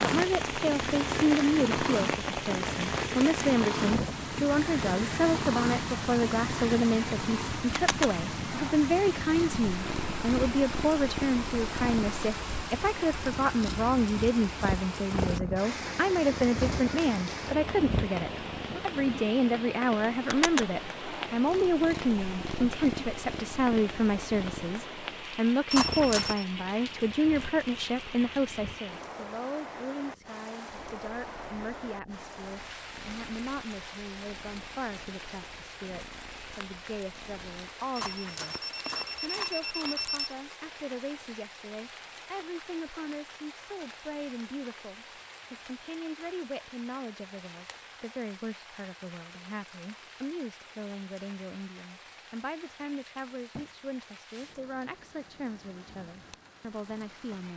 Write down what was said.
Margaret Hale facing the mood appeal for comparison, while Miss Lamberton drew on her gloves, settled her bonnet before the glass over the mantelpiece, and tripped away. "You have been very kind to me, and it would be a poor return for your kindness if I could have forgotten the wrong you did me 35 years ago. I might have been a different man, but I couldn't forget it. Every day and every hour I have remembered it. I am only a working man, content to accept a salary for my services. I'm looking forward by and by to a junior partnership in the house I serve. The low, brooding sky, the dark and murky atmosphere, and that monotonous rain would have gone far to depress the spirits of the gayest reveler in all the universe. When I drove home with Papa after the races yesterday, everything upon earth seemed so bright and beautiful. His companion's ready wit and knowledge of the world, the very worst part of the world, unhappily, amused the languid Anglo-Indian, and by the time the travelers reached Winchester, they were on excellent terms with each other. Then I feel now.